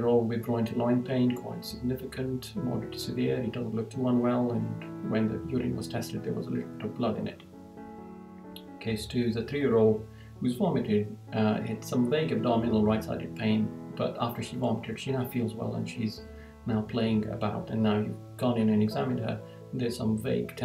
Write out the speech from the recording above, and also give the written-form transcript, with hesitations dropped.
With groin to loin pain, quite significant, moderate to severe. He doesn't look too unwell, and when the urine was tested there was a little bit of blood in it. Case 2 is a 3-year-old who's vomited, had some vague abdominal right-sided pain, but after she vomited she now feels well and she's now playing about, and now you've gone in and examined her. There's some vague